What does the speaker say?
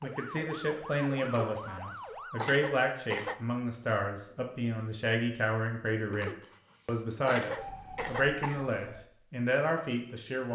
We could see the ship plainly above us now, a great black shape among the stars up beyond the shaggy towering crater rim. It was beside us, a break in the ledge, and at our feet the sheer wall